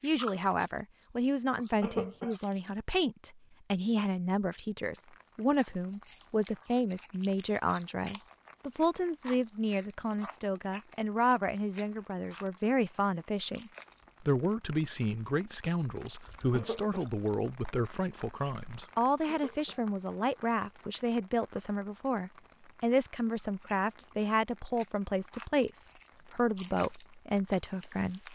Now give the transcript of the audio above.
Usually, however, when he was not inventing, he was learning how to paint, and he had a number of teachers, one of whom was the famous Major Andre. The Fultons lived near the Conestoga, and Robert and his younger brothers were very fond of fishing. There were to be seen great scoundrels who had startled the world with their frightful crimes. All they had to fish from was a light raft which they had built the summer before. In this cumbersome craft they had to pull from place to place. Heard of the boat, and said to a friend,